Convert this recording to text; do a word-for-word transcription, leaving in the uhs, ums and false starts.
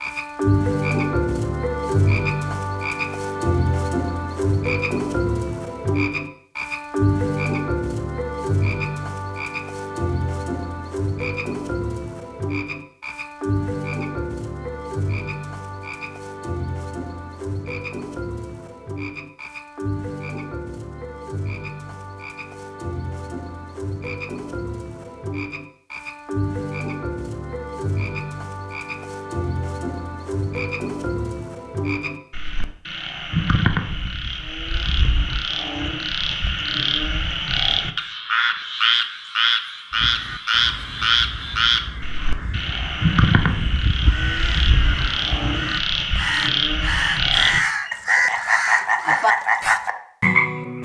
Apa?